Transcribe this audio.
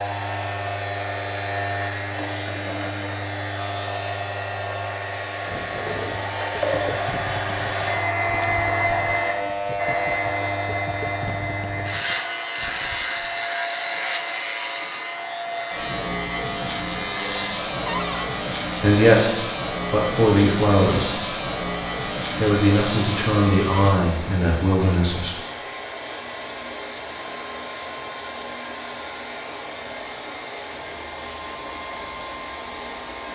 And yet, but for these flowers, there would be nothing to charm the eye in that wilderness of